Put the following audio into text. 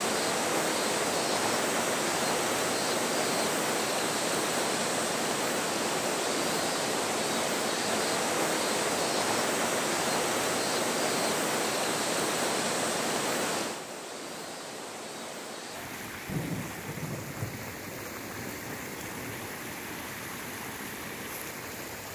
(no speech)